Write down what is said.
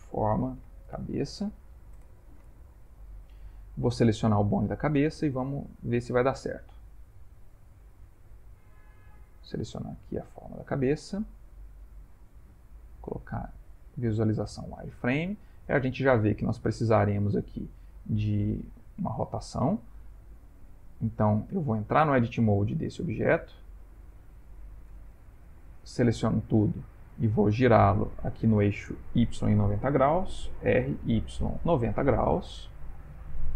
Forma, cabeça. Vou selecionar o bone da cabeça e vamos ver se vai dar certo. Selecionar aqui a forma da cabeça. Colocar visualização wireframe. E a gente já vê que nós precisaremos aqui de uma rotação. Então eu vou entrar no Edit Mode desse objeto. Seleciono tudo e vou girá-lo aqui no eixo Y em 90 graus. R, Y, 90 graus.